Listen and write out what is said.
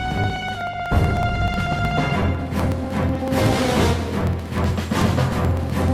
(no speech)